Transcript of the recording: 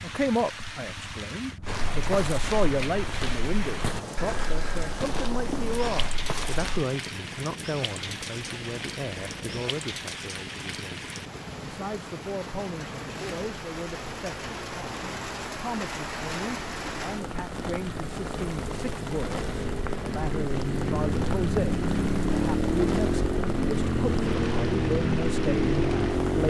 I came up, I explained, because I saw your lights in the window. Thought that something might be wrong. Evaporation cannot go on in places where the air is already saturated with water. Besides the 4 ponies and the boys, there were the professors. Thomas's pony and the cat train consisting of 6 boys. The latter was Jose, the half-breed Mexican, who was to cook for the party during their stay in